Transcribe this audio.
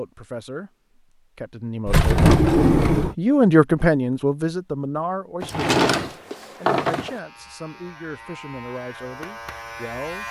Professor, Captain Nemo said, you and your companions will visit the Manar Oyster Bay, and if by chance some eager fisherman arrives early, well,